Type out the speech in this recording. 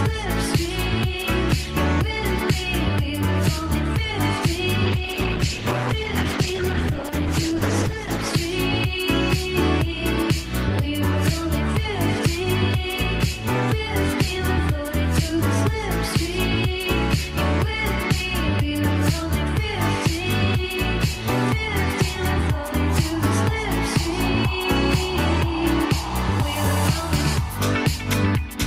(no speech)